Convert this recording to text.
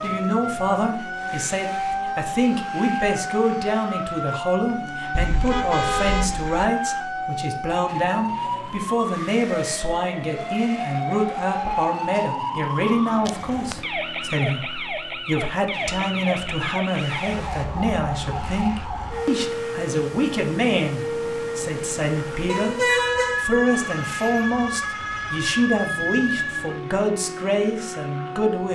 Do you know, Father? He said, I think we'd best go down into the hollow and put our fence to rights, which is blown down, before the neighbor's swine get in and root up our meadow. You're ready now, of course, said he. You've had time enough to hammer the head of that nail, I should think. As a wicked man, said St. Peter, first and foremost, you should have wished for God's grace and goodwill.